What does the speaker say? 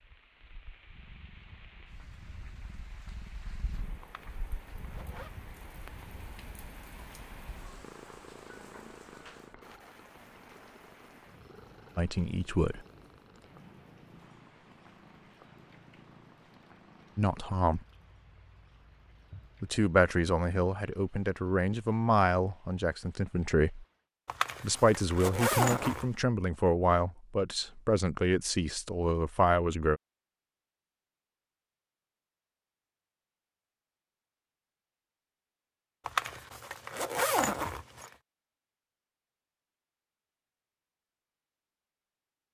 Fighting each wood. Not harm. The 2 batteries on the hill had opened at a range of a mile on Jackson's infantry. Despite his will, he could not keep from trembling for a while, but presently it ceased, although the fire was growing.